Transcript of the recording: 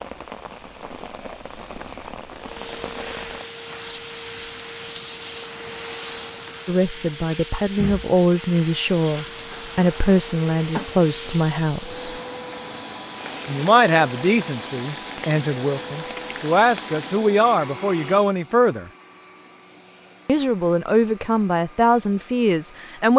Arrested by the paddling of oars near the shore, and a person landed close to my house. You might have the decency, answered Wilson, to ask us who we are before you go any further. Miserable and overcome by 1,000 fears, and